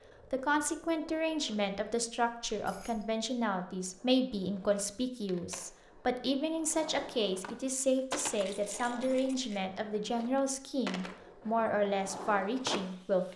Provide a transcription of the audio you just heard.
The consequent arrangement of the structure of conventionalities may be inconspicuous, but even in such a case it is safe to say that some derangement of the general scheme, more or less far-reaching, will